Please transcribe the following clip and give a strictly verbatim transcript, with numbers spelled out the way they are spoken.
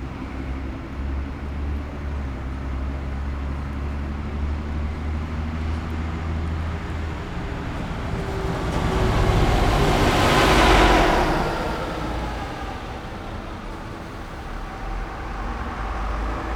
(no speech)